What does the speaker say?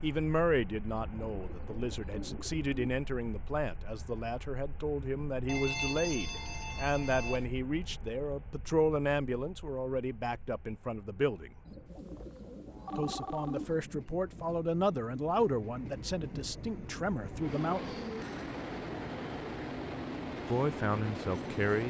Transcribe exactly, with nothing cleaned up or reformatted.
Even Murray did not know that the lizard had succeeded in entering the plant, as the latter had told him that he was delayed, and that when he reached there, a patrol and ambulance were already backed up in front of the building. Close upon the first report followed another and louder one that sent a distinct tremor through the mountain. The boy found himself carried